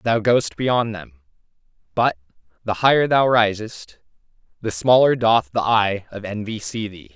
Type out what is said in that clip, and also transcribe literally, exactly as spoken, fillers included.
thou goest beyond them. But, the higher thou risest, the smaller doth the eye of envy see thee.